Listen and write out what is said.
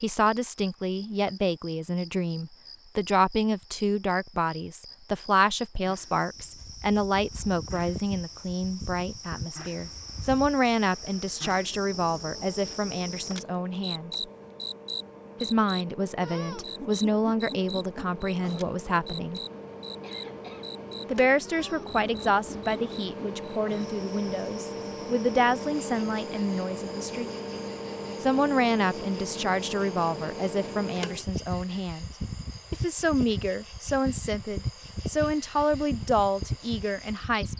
He saw distinctly, yet vaguely as in a dream, the dropping of 2 dark bodies, the flash of pale sparks, and a light smoke rising in the clean, bright atmosphere. Someone ran up and discharged a revolver as if from Anderson's own hand. His mind, it was evident, was no longer able to comprehend what was happening. The barristers were quite exhausted by the heat which poured in through the windows, with the dazzling sunlight and the noise of the street. Someone ran up and discharged a revolver as if from Anderson's own hand. Life is so meager, so insipid, so intolerably dull to eager and high-spirited